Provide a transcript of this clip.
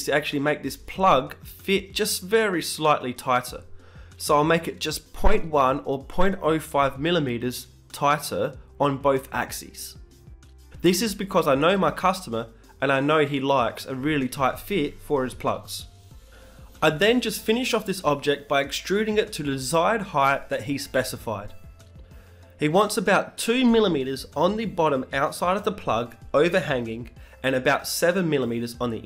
to actually make this plug fit just very slightly tighter. So I'll make it just 0.1 or 0.05 millimeters tighter on both axes. This is because I know my customer and I know he likes a really tight fit for his plugs. I then just finish off this object by extruding it to the desired height that he specified. He wants about 2 millimeters on the bottom outside of the plug overhanging and about 7 millimeters on the